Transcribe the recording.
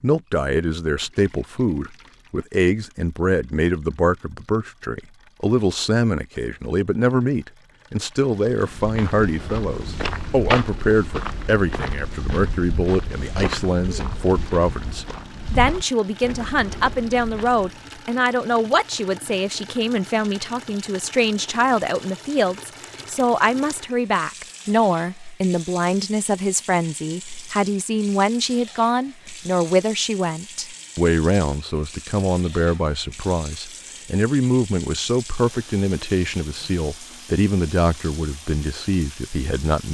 Milk diet is their staple food, with eggs and bread made of the bark of the birch tree. A little salmon occasionally, but never meat. And still they are fine, hardy fellows. Oh, I'm prepared for everything after the mercury bullet and the ice lens and Fort Providence. Then she will begin to hunt up and down the road, and I don't know what she would say if she came and found me talking to a strange child out in the fields, so I must hurry back. Nor, in the blindness of his frenzy, had he seen when she had gone, nor whither she went. Way round so as to come on the bear by surprise, and every movement was so perfect an imitation of a seal that even the doctor would have been deceived if he had not